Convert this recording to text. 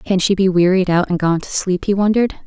Can she be wearied out and gone to sleep, he wondered.